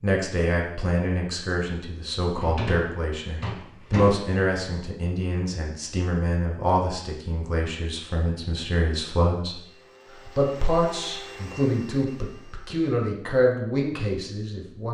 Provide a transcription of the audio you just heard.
Next day, I planned an excursion to the so-called Dirt Glacier, the most interesting to Indians and steamermen of all the Stickeen glaciers from its mysterious floods. But parts, including two peculiarly curved wing cases, if one